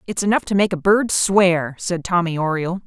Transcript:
It's enough to make a bird swear, said Tommy Oriole.